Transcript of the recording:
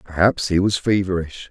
Perhaps he was feverish.